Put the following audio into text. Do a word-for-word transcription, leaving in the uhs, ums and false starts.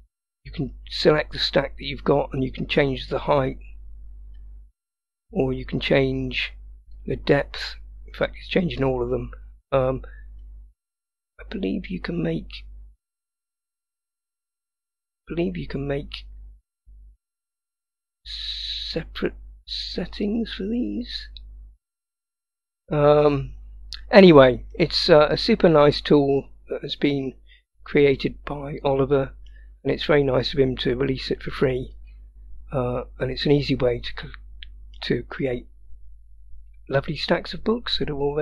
you can select the stack that you've got and you can change the height, or you can change the depth. In fact, it's changing all of them. Um, I believe you can make I believe you can make separate settings for these. Um, anyway, it's uh, a super nice tool that has been created by Oliver, and it's very nice of him to release it for free. Uh, and it's an easy way to to create lovely stacks of books that are all